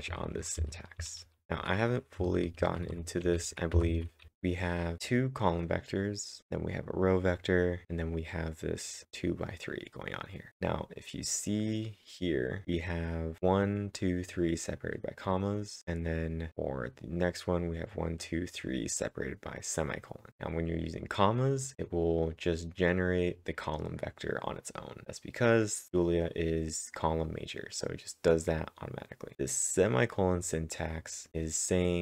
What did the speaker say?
on the syntax. Now, I haven't fully gotten into this. I believe we have 2 column vectors, then we have a row vector, and then we have this 2x3 going on here. Now, if you see here, we have 1, 2, 3 separated by commas, and then for the next one, we have 1, 2, 3 separated by semicolon. Now, when you're using commas, it will just generate the column vector on its own. That's because Julia is column major, so it just does that automatically. This semicolon syntax is saying